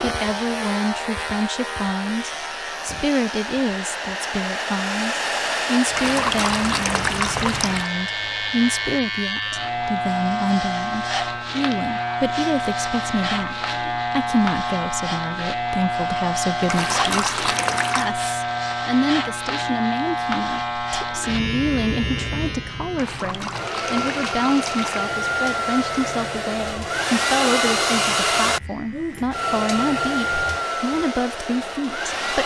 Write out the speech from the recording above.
could ever learn true friendship bonds. Spirit it is that spirit finds. In spirit then our bliss we found. In spirit yet to them I'm bound. Ewan, but Edith expects me back. I cannot go, said Margaret, thankful to have so good an excuse. Yes, and then at the station a man came up, tipsy and reeling, and he tried to collar Fred, and overbalanced himself as Fred wrenched himself away, and fell over the edge of the platform, not far, not deep, not above 3 feet. But